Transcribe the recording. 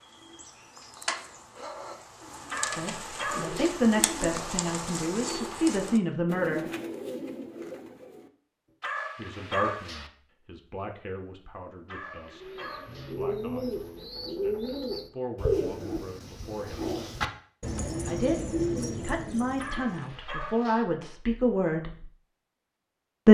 Okay. I think the next best thing I can do is to see the scene of the murder. He was a dark man. His black hair was powdered with dust. Black dogs were forward along the road before him. I did cut my tongue out before I would speak a word.